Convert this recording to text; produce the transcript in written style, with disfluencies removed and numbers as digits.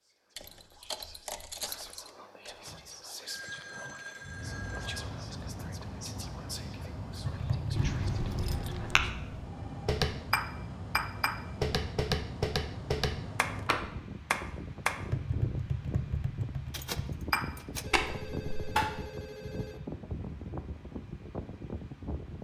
(no speech)